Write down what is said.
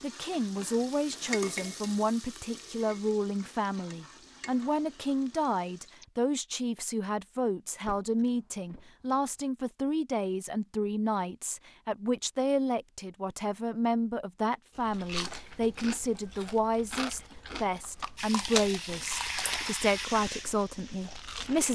The king was always chosen from one particular ruling family, and when a king died, those chiefs who had votes held a meeting lasting for 3 days and 3 nights, at which they elected whatever member of that family they considered the wisest, best and bravest. He stared quite exultantly. Mrs.